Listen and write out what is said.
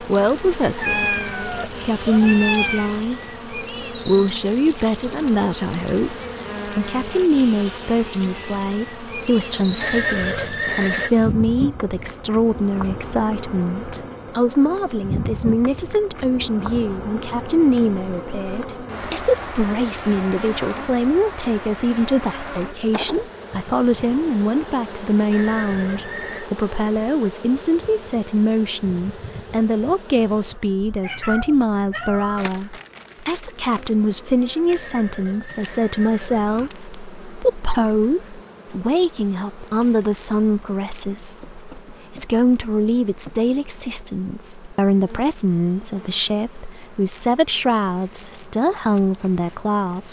Well, Professor, Captain Nemo replied, we'll show you better than that, I hope. When Captain Nemo spoke in this way, he was transfigured, and it filled me with extraordinary excitement. I was marveling at this magnificent ocean view when Captain Nemo appeared. Is this brazen individual claiming to take us even to that location? I followed him and went back to the main lounge. The propeller was instantly set in motion, and the log gave our speed as 20 miles per hour. As the captain was finishing his sentence, I said to myself, "The pole, waking up under the sun caresses, is going to relive its daily existence. We are in the presence of a ship whose severed shrouds still hung from their clasps.